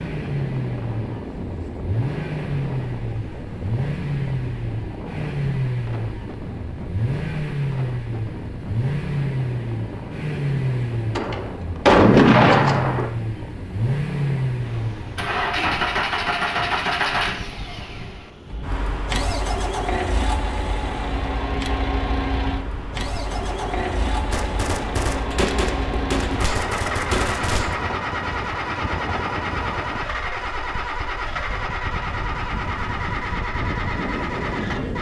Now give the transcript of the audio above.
(no speech)